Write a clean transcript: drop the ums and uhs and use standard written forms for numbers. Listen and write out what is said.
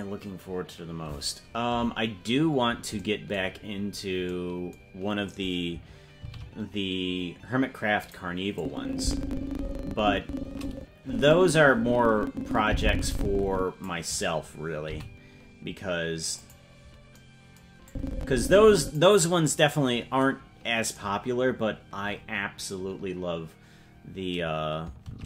looking forward to the most? I do want to get back into one of the Hermitcraft Carnival ones, but those are more projects for myself, really, because those ones definitely aren't as popular, but I absolutely love the